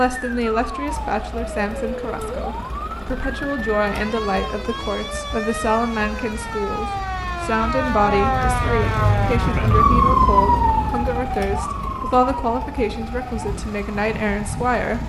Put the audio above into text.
less than the illustrious Bachelor Samson Carrasco, perpetual joy and delight of the courts of the Salamancan schools, sound in body, discreet, patient under heat or cold, hunger or thirst, with all the qualifications requisite to make a knight-errant squire,